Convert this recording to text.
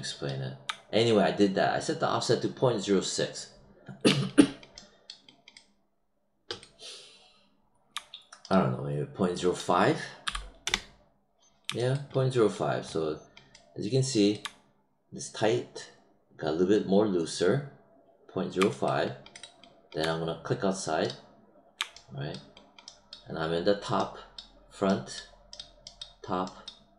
explain it. Anyway, I did that. I set the offset to 0.06. I don't know, maybe 0.05? Yeah, 0.05. So as you can see, this tight got a little bit more looser, 0.05. Then I'm gonna click outside, right? And I'm in the top, front, top,